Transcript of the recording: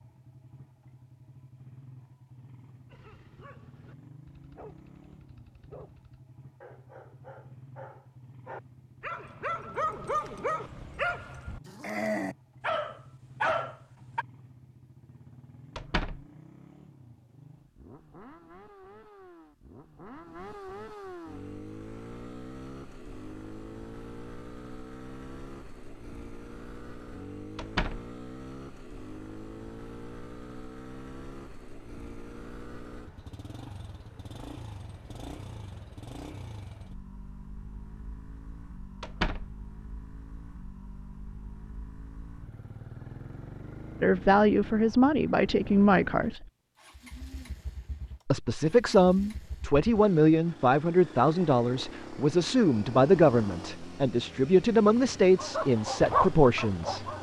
Value for his money by taking my cart. A specific sum, $21,500,000, was assumed by the government and distributed among the states in set proportions.